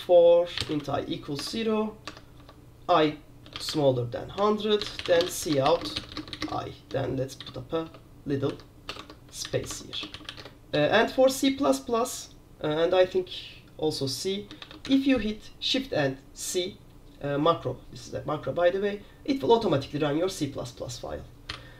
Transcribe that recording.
for int I equals 0, I smaller than 100, then cout I. Then let's put up a little space here. And for C++, and I think also C, if you hit Shift and C, macro, this is a macro by the way, it will automatically run your C++ file.